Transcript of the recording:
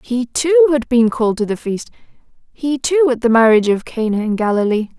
He too had been called to the feast. He too at the marriage of Cana in Galilee.